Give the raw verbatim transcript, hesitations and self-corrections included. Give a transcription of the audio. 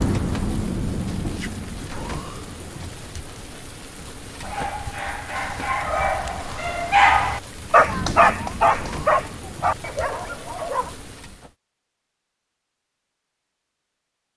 (no speech)